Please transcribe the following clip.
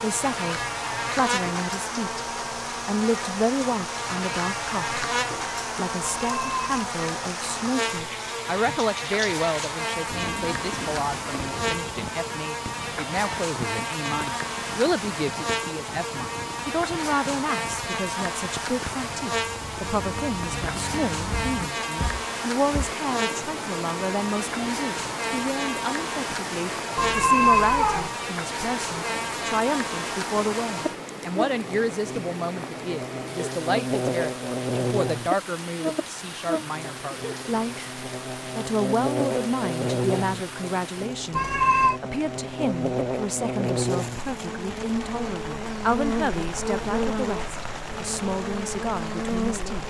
They settled, fluttering at his feet, and looked very white on the dark cot, like a scattered handful of snowflakes. I recollect very well that when Chopin played this ballade for me, finished in F major, it now closes in E minor. Willeby gives it a key of F minor. He got him rather an ass because he had such good front teeth. The proper thing was to have small English teeth, and wore his hair a trifle longer than most men do. He yearned unaffectedly to see morality in his person, triumphant before the world. And what an irresistible moment it is, this delightful character, before the darker mood of the C-sharp minor part. Life, that to a well-ordered mind should be a matter of congratulation, appeared to him for a second or so perfectly intolerable. Alvin Hervey stepped out with the rest, a smouldering cigar between his teeth.